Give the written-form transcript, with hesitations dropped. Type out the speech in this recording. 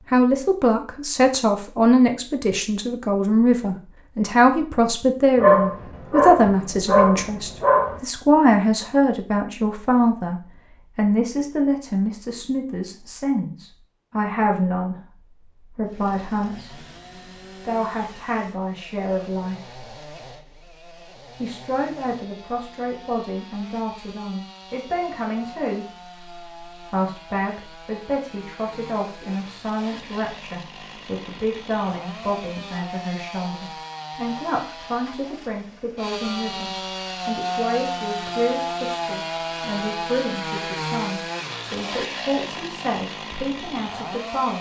How Little Gluck set off on an expedition to the Golden River, and how he prospered therein, with other matters of interest. The squire has heard about your father, and this is the letter Mr. Smithers sends. I have none, replied Hans. Thou hast had thy share of life. He strode over the prostrate body and darted on. Is Ben coming too? Asked Bab, as Betty trotted off in a silent rapture with the big darling bobbing over her shoulder. And Gluck climbed to the brink of the Golden River, and its waves were as clear as crystal and as brilliant as the sun. So he put torch and sail, peeping out of the bar